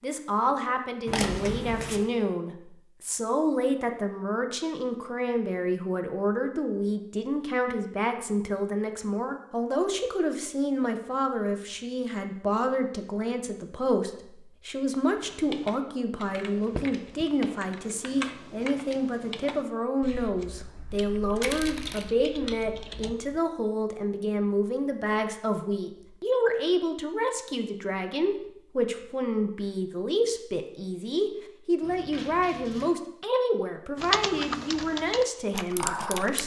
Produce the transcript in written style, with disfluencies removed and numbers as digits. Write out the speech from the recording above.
This all happened in the late afternoon. So late that the merchant in Cranberry who had ordered the wheat didn't count his bags until the next morning. Although she could have seen my father if she had bothered to glance at the post, she was much too occupied looking dignified to see anything but the tip of her own nose. They lowered a big net into the hold and began moving the bags of wheat. You were able to rescue the dragon, which wouldn't be the least bit easy. He'd let you ride him most anywhere, provided you were nice to him, of course.